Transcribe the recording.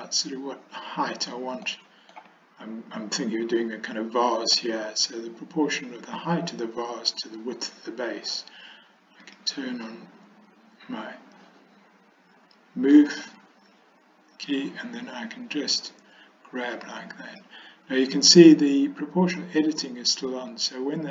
That's sort of what height I want. I'm thinking of doing a kind of vase here, so the proportion of the height of the vase to the width of the base. I can turn on my move key and then I can just grab like that. Now you can see the proportional editing is still on, so when